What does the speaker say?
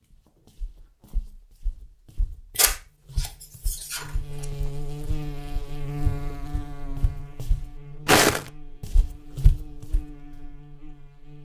(no speech)